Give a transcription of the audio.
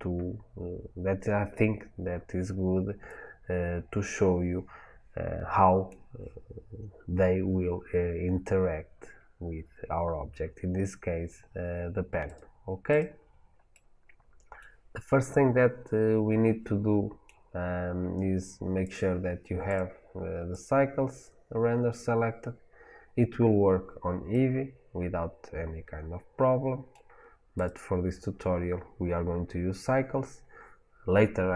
to that I think that is good to show you how they will interact with our object, in this case the pen. Okay, the first thing that we need to do is make sure that you have the cycles render selected. It will work on Eevee without any kind of problem, but for this tutorial we are going to use cycles. Later